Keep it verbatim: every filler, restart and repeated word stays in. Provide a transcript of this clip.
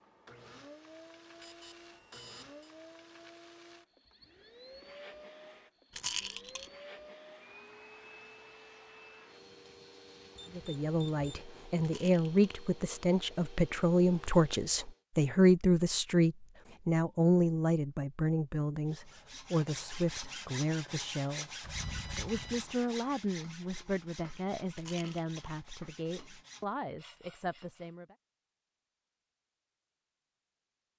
The yellow light, and the air reeked with the stench of petroleum torches. They hurried through the street, now only lighted by burning buildings or the swift glare of the shells. "It was Mister Aladdin," whispered Rebecca as they ran down the path to the gate. "Lies, except the same Rebecca."